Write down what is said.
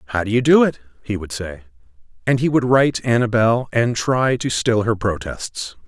"How do you do it?" he would say. And he would write Annabelle and try to still her protests.